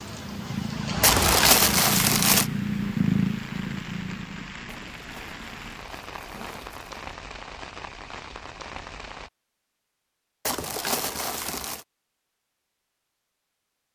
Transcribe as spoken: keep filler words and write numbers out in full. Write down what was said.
(no speech)